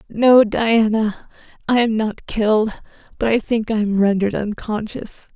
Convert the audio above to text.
No, Diana, I am not killed, but I think I am rendered unconscious.